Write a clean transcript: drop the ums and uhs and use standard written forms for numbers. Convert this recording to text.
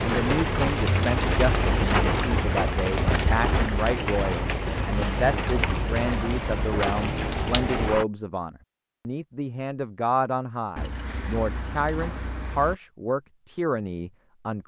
and the new king dispensed justice among the people that day in fashion right royal, and invested the grandees of the realm with splendid robes of honor. Beneath the hand of God on high, nor tyrant, harsh work tyranny,